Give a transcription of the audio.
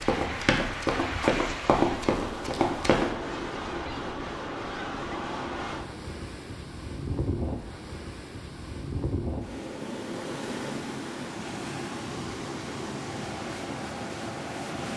(no speech)